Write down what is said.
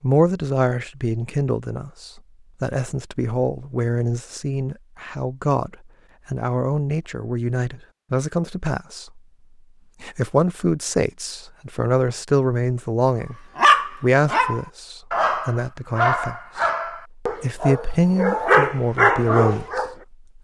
More the desire should be enkindled in us, that essence to behold, wherein is seen how God and our own nature were united. Thus it comes to pass, if one food sates, and for another still remains the longing, we ask for this, and that decline fast. If the opinion of mortals be erroneous,